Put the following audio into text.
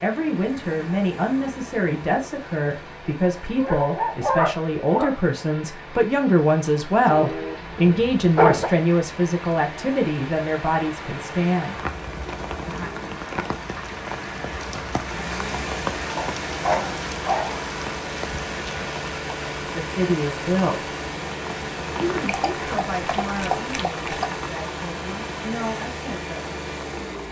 Every winter, many unnecessary deaths occur because people, especially older persons, but younger ones as well, engage in more strenuous physical activity than their bodies can stand. The city is built. You wouldn't think so by tomorrow evening, she said, no, I can't go.